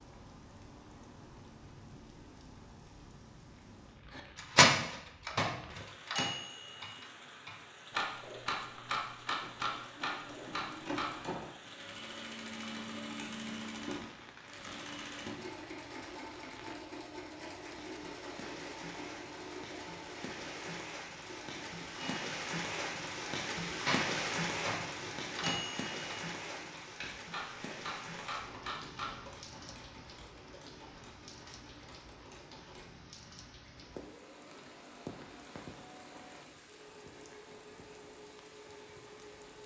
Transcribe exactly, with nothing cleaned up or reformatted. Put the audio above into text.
(no speech)